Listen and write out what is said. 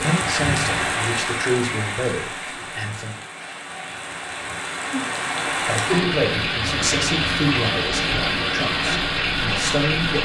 panic sandstorm in which the trees were embedded, anthem. As indicated in successive food layers around the trunks, and the stone